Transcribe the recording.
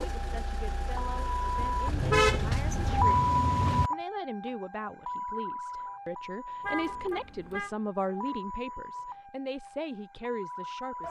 with such a good fellow, but then in came Iris' crew, and they let him do about what he pleased. Richer, and is connected with some of our leading papers, and they say he carries the sharpest